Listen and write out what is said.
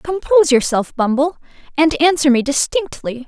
Compose yourself, Bumble, and answer me distinctly.